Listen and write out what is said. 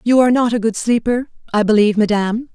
You are not a good sleeper, I believe, madame?